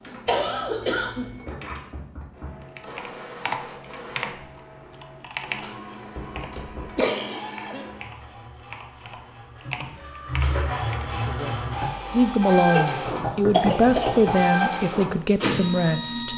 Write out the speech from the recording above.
Leave them alone. It would be best for them if they could get some rest.